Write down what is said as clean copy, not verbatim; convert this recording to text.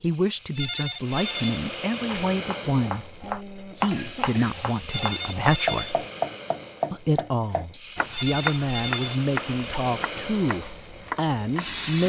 He wished to be just like him in every way but one. He did not want to be a bachelor. It all. The other man was making talk too, and